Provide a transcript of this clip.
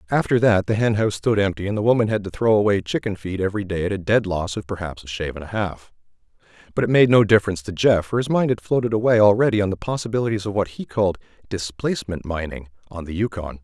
After that, the hen house stood empty and the woman had to throw away chicken feed every day at a dead loss of perhaps a shave and a half. But it made no difference to Jeff, for his mind had floated away already on the possibilities of what he called displacement mining on the Yukon.